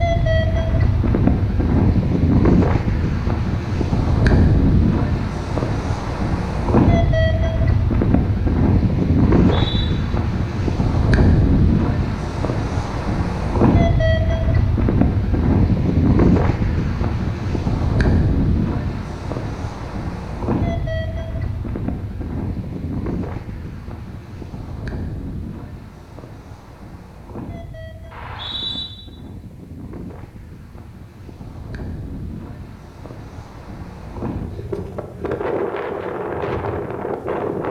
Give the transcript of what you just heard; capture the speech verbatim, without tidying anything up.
(no speech)